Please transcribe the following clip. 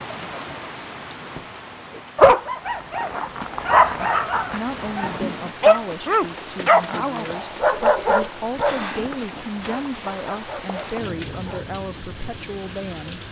not only been abolished these 200 years, but it is also daily condemned by us and buried under our perpetual ban.